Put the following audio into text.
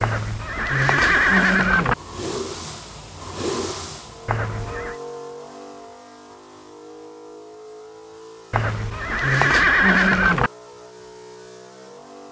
(no speech)